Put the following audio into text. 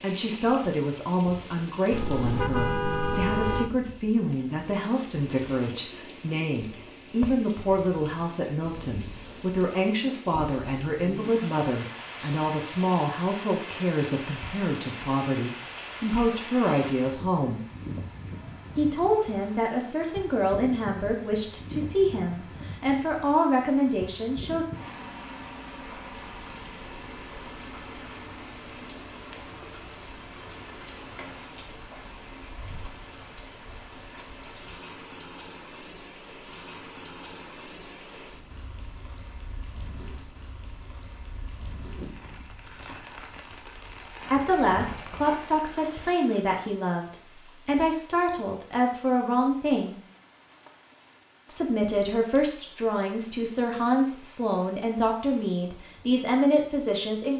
and she felt that it was almost ungrateful in her to have a secret feeling that the Helston vicarage, nay, even the poor little house at Milton, with her anxious father and her invalid mother, and all the small household cares of comparative poverty, imposed her idea of home. He told him that a certain girl in Hamburg wished to see him, and for all recommendation showed At the last Klopstock said plainly that he loved, and I startled as for a wrong thing. Submitted her first drawings to Sir Hans Sloane and Dr. Mead, these eminent physicians